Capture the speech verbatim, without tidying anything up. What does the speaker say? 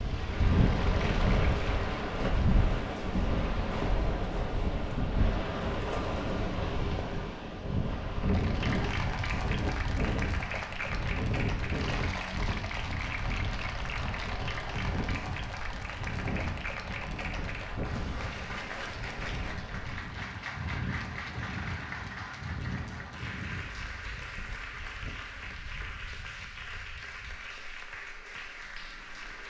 (no speech)